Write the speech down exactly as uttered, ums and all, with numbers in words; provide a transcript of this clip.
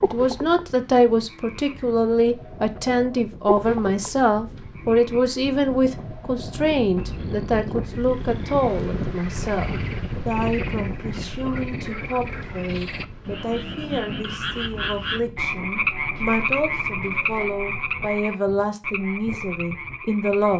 It was not that I was particularly attentive over myself, for it was even with constraint that I could look at all at myself. Thy from presuming to hope for it, but I fear this sea of affliction might also be followed by everlasting misery in the Lord.